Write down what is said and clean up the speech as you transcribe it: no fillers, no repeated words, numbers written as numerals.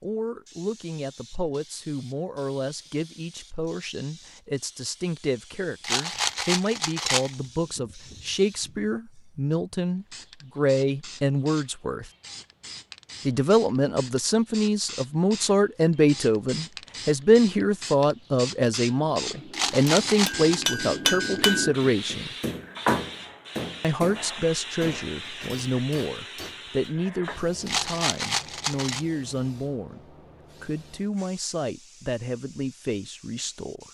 or looking at the poets who more or less give each portion its distinctive character, they might be called the books of Shakespeare, Milton, Gray, and Wordsworth. The development of the symphonies of Mozart and Beethoven has been here thought of as a model, and nothing placed without careful consideration. My heart's best treasure was no more, that neither present time nor years unborn could to my sight that heavenly face restore.